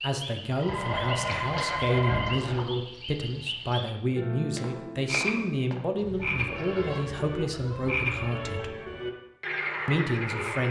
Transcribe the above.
As they go from house to house, gaining a miserable pittance by their weird music, they seem the embodiment of all that is hopeless and broken-hearted. Meetings of friends